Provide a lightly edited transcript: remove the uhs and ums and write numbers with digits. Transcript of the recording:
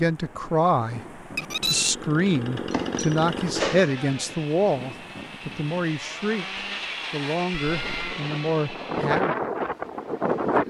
began to cry, to scream, to knock his head against the wall. But the more he shrieked, the longer and the more happy